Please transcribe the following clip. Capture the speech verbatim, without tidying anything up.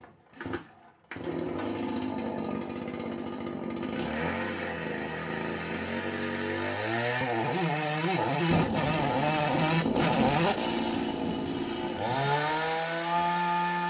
(no speech)